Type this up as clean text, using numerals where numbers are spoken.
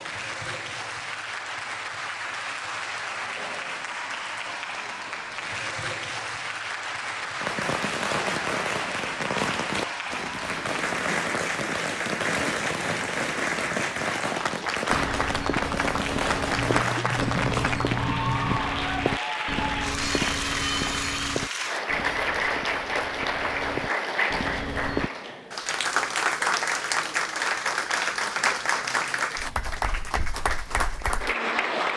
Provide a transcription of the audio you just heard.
(no speech)